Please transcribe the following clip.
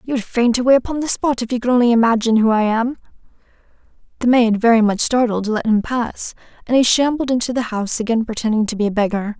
You'd faint away upon the spot if you could only imagine who I am." The maid, very much startled, let him pass, and he shambled into the house again pretending to be a beggar.